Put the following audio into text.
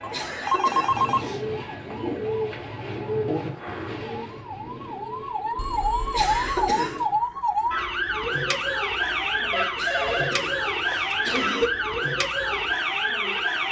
(no speech)